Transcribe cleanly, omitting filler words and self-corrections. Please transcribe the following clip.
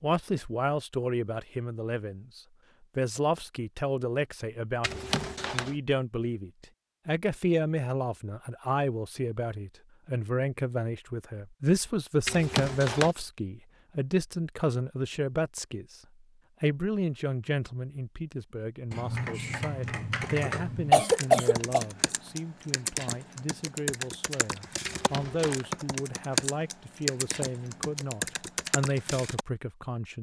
What's this wild story about him and the Levins? Veslovsky told Alexei about it, and we don't believe it. Agafia Mihailovna and I will see about it, and Varenka vanished with her. This was Vasenka Veslovsky, a distant cousin of the Sherbatskys, a brilliant young gentleman in Petersburg and Moscow society. Their happiness in their love seemed to imply a disagreeable slur on those who would have liked to feel the same and could not, and they felt a prick of conscience.